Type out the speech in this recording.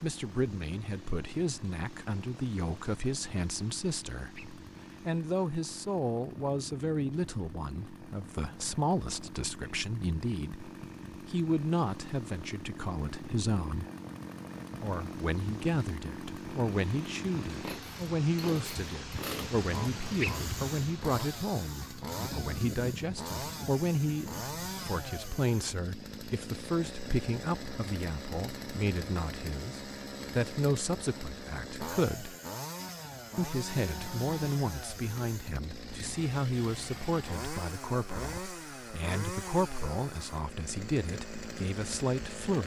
Mr. Bridmain had put his neck under the yoke of his handsome sister, and though his soul was a very little one, of the smallest description indeed, he would not have ventured to call it his own, or when he gathered it, or when he chewed it, or when he roasted it, or when he peeled it, or when he brought it home, or when he digested it, or when he... For 'tis plain, sir, if the first picking up of the apple made it not his, that no subsequent act could. Put his head more than once behind him to see how he was supported by the corporal, and the corporal, as oft as he did it, gave a slight flourish